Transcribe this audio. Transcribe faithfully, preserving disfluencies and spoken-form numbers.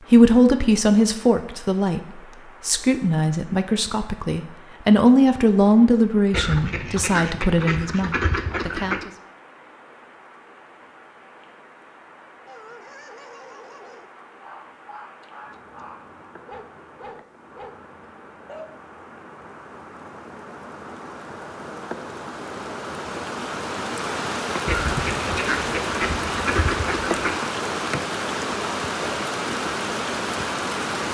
He would hold a piece on his fork to the light, scrutinize it microscopically, and only after long deliberation decide to put it in his mouth. The cat is...